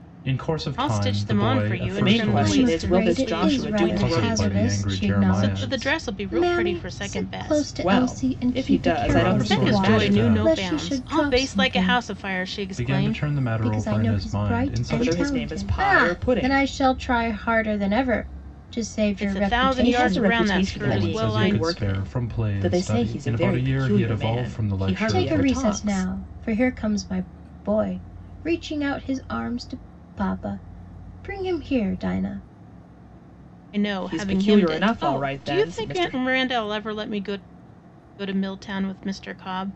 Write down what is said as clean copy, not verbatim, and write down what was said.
In course of time, I'll stitch them on for you and make them related. Will this Joshua do his work? So the dress will be real pretty for second best. Well, if he does, I don't think his joy knew no bounds. I'll base like a house of fire, she exclaimed. Began to turn the matter over in his mind. Whether his name is pie or pudding. Then I shall try harder than ever to save your reputation. It's 1,000 yards around that skirt as well lined. Though they say he's a very peculiar man. He hardly ever talks. Take a recess now, for here comes my boy, reaching out his arms to Papa. Bring him here, Dinah. I know, he's peculiar enough, all right, then. Do you think Aunt Miranda will ever let me go to Milltown with Mr. Cobb?